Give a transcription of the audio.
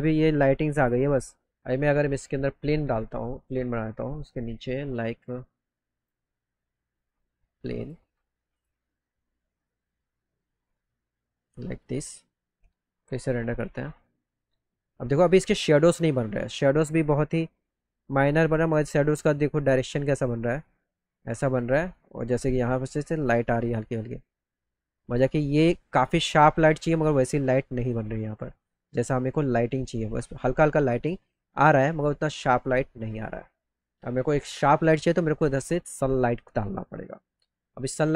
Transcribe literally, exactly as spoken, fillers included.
अभी ये लाइटिंग्स आ गई है बस। अभी मैं अगर इसके अंदर प्लेन डालता हूँ, प्लेन बनाता हूँ, उसके नीचे लाइक प्लेन लाइक दिस, फिर से रेंडर करते हैं। अब देखो अभी इसके शेडोज़ नहीं बन रहे हैं, शेडोज़ भी बहुत ही माइनर बना, मगर शेडोज़ का देखो डायरेक्शन कैसा बन रहा है, ऐसा बन रहा है। और जैसे कि यहाँ पर से लाइट आ रही है हल्की हल्की, मजा कि ये काफ़ी शार्प लाइट चाहिए मगर वैसी लाइट नहीं बन रही है यहाँ पर, जैसा हमें को लाइटिंग चाहिए। बस हल्का हल्का लाइटिंग आ रहा है मगर उतना शार्प लाइट नहीं आ रहा है। अब मेरे को एक शार्प लाइट चाहिए तो मेरे को इधर से सन लाइट डालना पड़ेगा। अभी सन